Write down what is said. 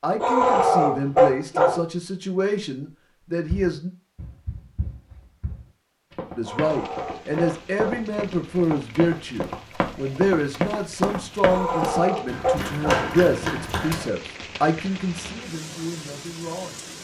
I can conceive him placed in such a situation that he is right, and as every man prefers virtue, when there is not some strong incitement to transgress its precepts, I can conceive him doing nothing wrong.